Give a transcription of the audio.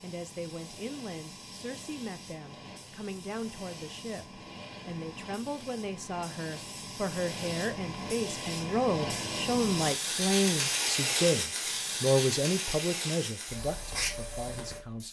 And as they went inland, Circe met them, coming down toward the ship. And they trembled when they saw her, for her hair and face and robe shone like flame. 16. Nor was any public measure conducted but by his counsel.